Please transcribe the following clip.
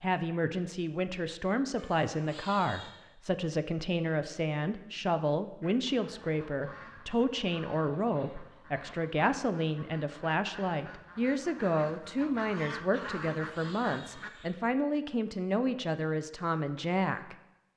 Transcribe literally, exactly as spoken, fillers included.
Have emergency winter storm supplies in the car, such as a container of sand, shovel, windshield scraper, tow chain or rope, extra gasoline, and a flashlight. Years ago, two miners worked together for months and finally came to know each other as Tom and Jack.